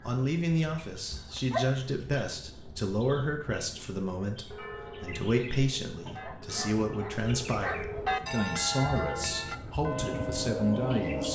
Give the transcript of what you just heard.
On leaving the office, she judged it best to lower her crest for the moment and to wait patiently to see what would transpire. Dame Cyrus halted for 7 days